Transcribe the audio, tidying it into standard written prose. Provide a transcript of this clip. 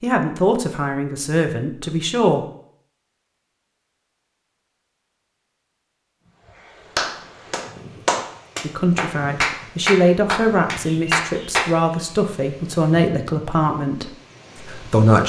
He hadn't thought of hiring a servant, to be sure. The countrified, as she laid off her wraps in Miss Tripp's rather stuffy but ornate little apartment. Though not